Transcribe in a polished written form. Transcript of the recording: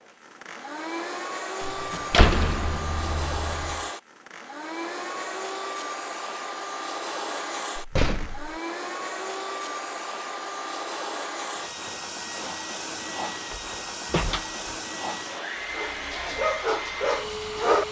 (no speech)